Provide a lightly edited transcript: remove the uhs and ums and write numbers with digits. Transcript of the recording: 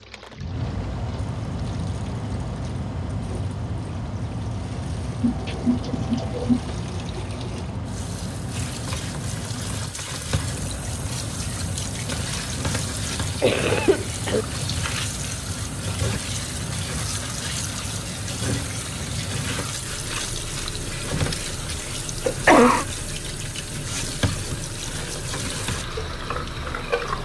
(no speech)